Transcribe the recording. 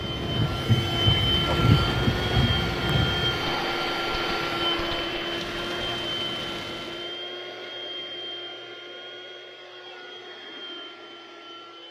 (no speech)